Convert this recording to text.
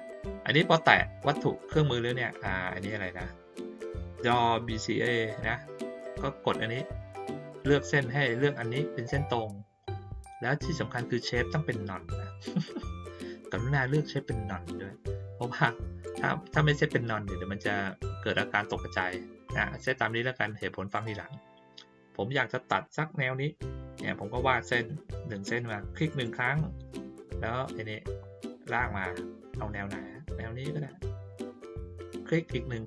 อันนี้พอแตะวัตถุเครื่องมือแล้วเนี่ยอันนี้อะไรนะ Draw BCA นะก็กดอันนี้เลือกเส้นให้เลือกอันนี้เป็นเส้นตรงแล้วที่สำคัญคือเชฟต้องเป็นนอนนะ กรุณาเลือกเชฟเป็นนอนด้วยเพราะว่าถ้าไม่เซตเป็นนอนเดี๋ยวมันจะเกิดอาการตกใจเซตตามนี้แล้วกันเหตุผลฟังทีหลังผมอยากจะตัดสักแนวนี้เนี่ยผมก็วาดเส้น1เส้นมาคลิก1ครั้งแล้วทีนี้ลากมาเอาแนวไหนแนวนี้ก็ได้คลิกอีก1